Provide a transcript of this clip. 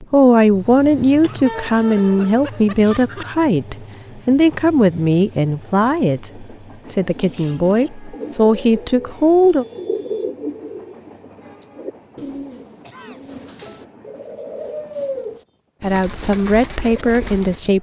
Oh, I wanted you to come and help me build a kite, and then come with me and fly it, said the kitten boy. So he took hold of cut out some red paper in the shape